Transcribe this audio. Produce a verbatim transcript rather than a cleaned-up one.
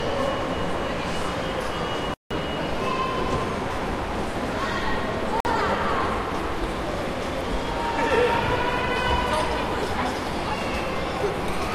(no speech)